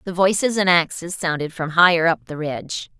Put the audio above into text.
The voices and axes sounded from higher up the ridge.